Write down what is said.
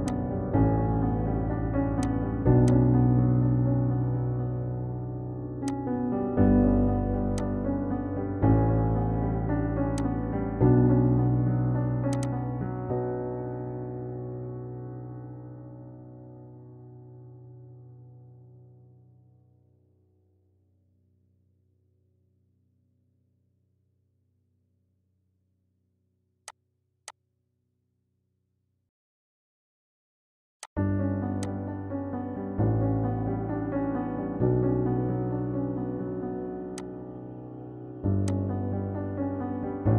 (no speech)